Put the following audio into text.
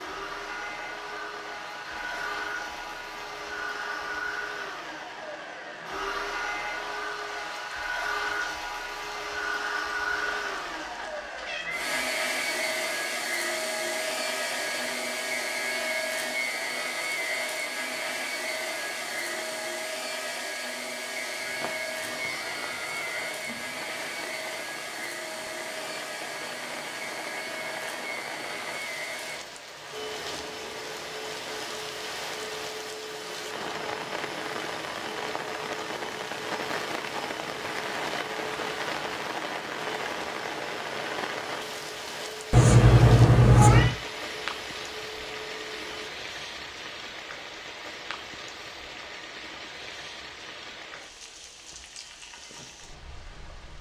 (no speech)